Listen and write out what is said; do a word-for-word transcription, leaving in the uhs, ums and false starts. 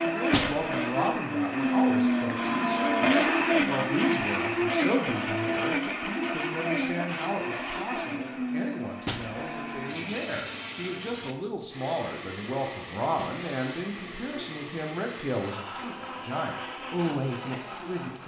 What a welcome Robin got when all was pushed to the surface. Well, these worms were so deep in the earth that Peter couldn't understand how it was possible for anyone to know that they were there. He was just a little smaller than Welcome Robin, and in comparison with him, Redtail was a perfect giant. Always an exquisite